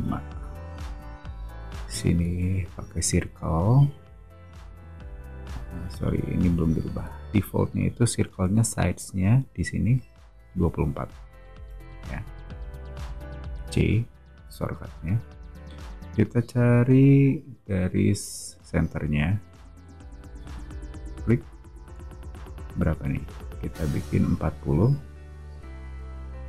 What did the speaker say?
Sini pakai circle. Sorry, ini belum dirubah. Defaultnya itu circle-nya size-nya di sini 24 ya. C shortcut-nya. Kita cari garis centernya, klik berapa nih, kita bikin 40.